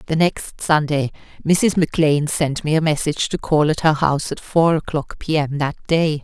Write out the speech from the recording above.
The next Sunday, Mrs. McLean sent me a message to call at her house at 4 p.m. that day.